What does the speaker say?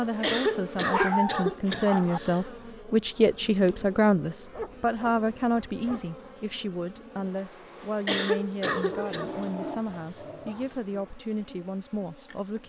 mother has also some apprehensions concerning yourself, which yet she hopes are groundless, but however cannot be easy, if she would, unless, while you remain here in the garden or in this summer house, you give her the opportunity once more of looking